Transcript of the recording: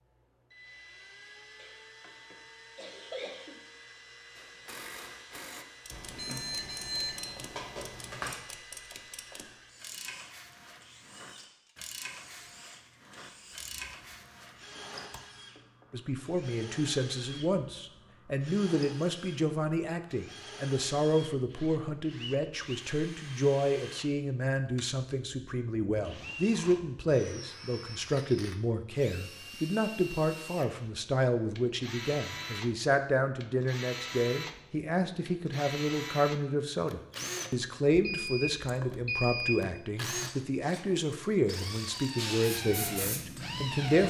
Was before me in two senses at once, and knew that it must be Giovanni acting, and the sorrow for the poor hunted wretch was turned to joy at seeing a man do something supremely well. These written plays, though constructed with more care, did not depart far from the style with which he began. As we sat down to dinner next day, he asked if he could have a little carbonate of soda. It is claimed for this kind of impromptu acting that the actors are freer than when speaking words they have learned, and can therefore